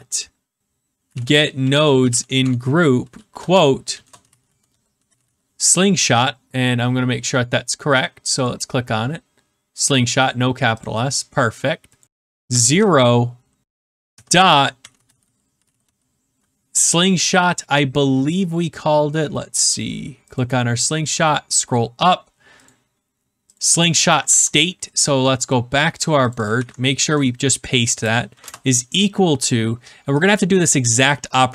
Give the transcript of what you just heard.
get nodes in group, quote, slingshot, and I'm going to make sure that that's correct. So let's click on it. Slingshot, no capital S, perfect. 0.slingshot, I believe we called it. Let's see. Click on our slingshot, scroll up. Slingshot state, so let's go back to our bird, make sure we just paste that, is equal to, and we're gonna have to do this exact operation